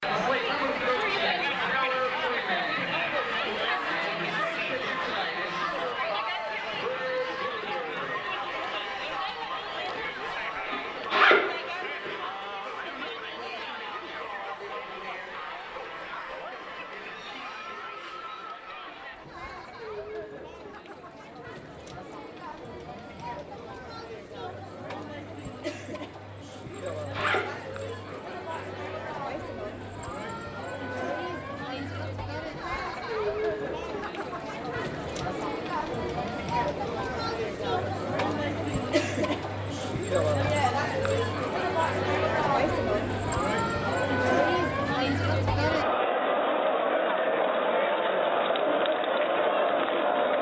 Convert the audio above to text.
(no speech)